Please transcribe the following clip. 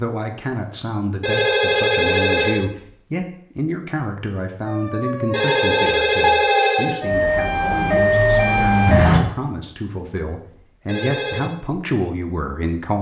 Though I cannot sound the depths of such a man as you, yet in your character I found an inconsistency or two. You seem to have all years of promise to fulfill, and yet how punctual you were in calling